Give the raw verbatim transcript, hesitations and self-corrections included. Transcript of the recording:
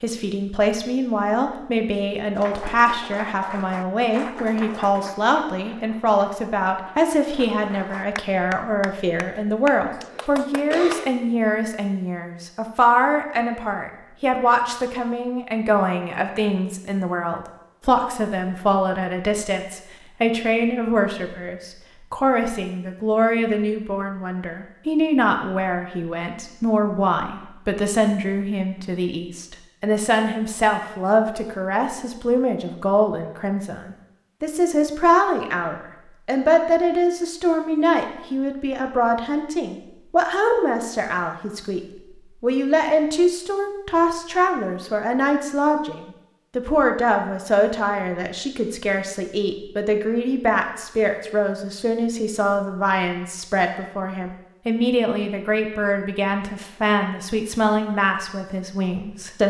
His feeding place, meanwhile, may be an old pasture half a mile away, where he calls loudly and frolics about as if he had never a care or a fear in the world. For years and years and years, afar and apart, he had watched the coming and going of things in the world. Flocks of them followed at a distance, a train of worshippers, chorusing the glory of the newborn wonder. He knew not where he went, nor why, but the sun drew him to the east, and the sun himself loved to caress his plumage of gold and crimson. This is his prowling hour, and but that it is a stormy night, he would be abroad hunting. What ho, Master Owl, he squeaked. Will you let in two storm-tossed travelers for a night's lodging? The poor dove was so tired that she could scarcely eat, but the greedy bat's spirits rose as soon as he saw the viands spread before him. Immediately the great bird began to fan the sweet-smelling mass with his wings.